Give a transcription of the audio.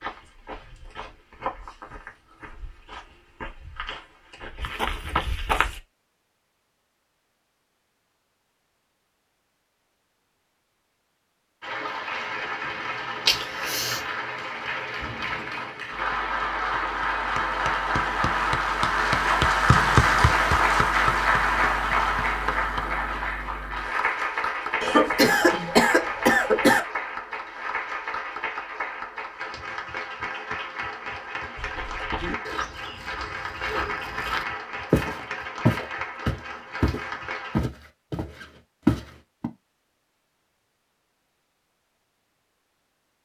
(no speech)